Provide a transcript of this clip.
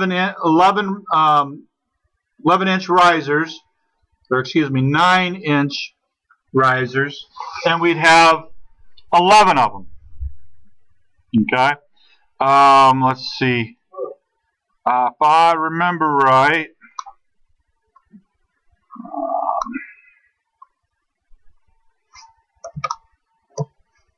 11-inch risers, or excuse me, 9-inch risers, and we'd have 11 of them. Okay. Let's see. If I remember right,